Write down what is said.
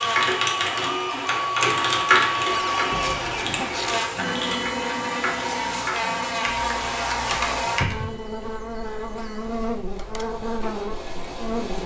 (no speech)